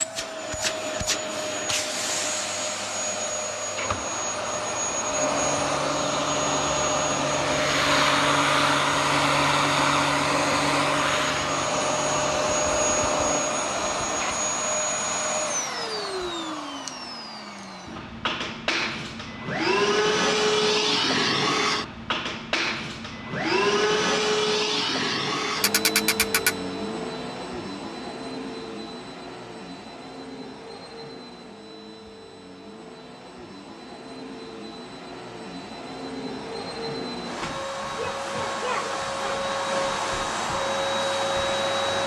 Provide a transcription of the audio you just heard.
(no speech)